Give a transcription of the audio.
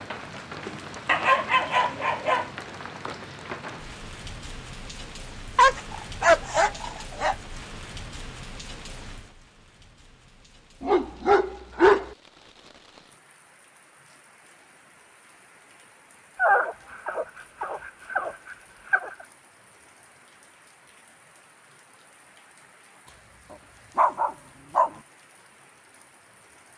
(no speech)